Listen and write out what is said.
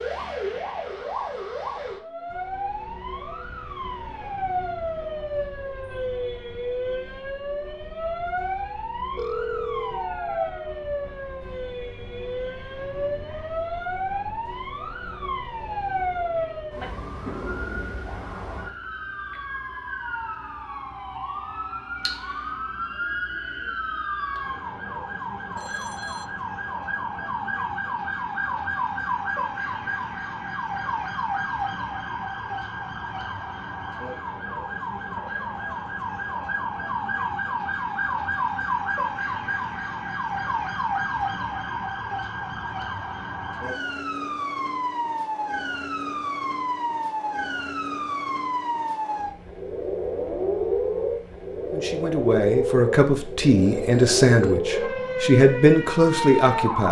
She went away for a cup of tea and a sandwich. She had been closely occupied